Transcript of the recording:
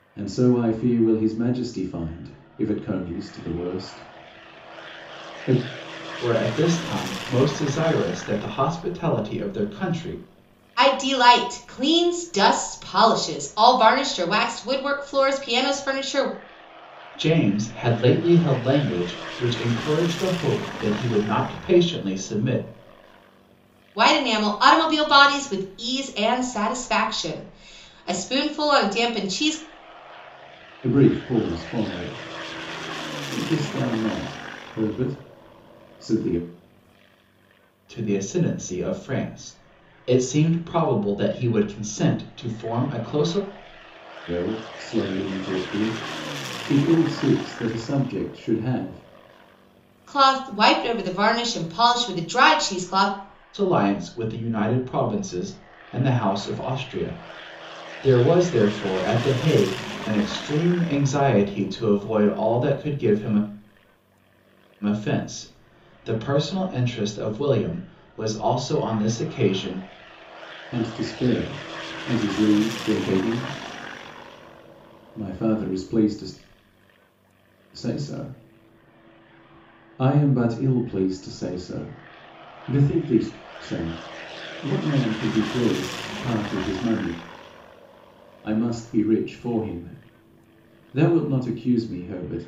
And so I fear will his majesty find, if it comes to the worst. Were at this time most desirous that the hospitality of their country. I delight, cleans, dusts, polishes, all varnished or waxed woodwork, floors, pianos, furniture. James had lately held language which encouraged the hope that he would not patiently submit. White enamel, automobile bodies with ease and satisfaction. A spoonful of dampened cheese. A brief pause followed. Thinkest thou not, Herbert? Cynthia. To the ascendancy of France. It seemed probable that he would consent to form a closer. Well, slowly and thoughtfully, he all suits that a subject should have. Cloth wiped over the varnish and polished with a dry cheesecloth. Alliance with the United Provinces and the House of Austria. There was therefore at The Hague an extreme anxiety to avoid all that could give him offense. The personal interest of William was also on this occasion, and despair, and his leave dedicating. My father is pleased to say so. I am but ill pleased to say so. Bethink thee, son, what man could be pleased to part with his money? I must be rich for him. Thou wilt not accuse me, Herbert,